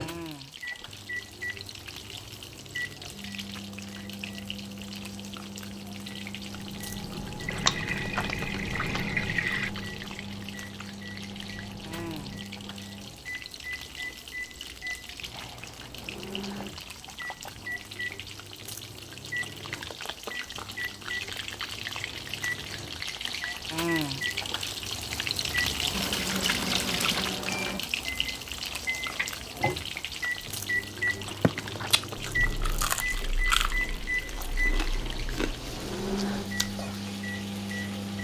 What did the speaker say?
(no speech)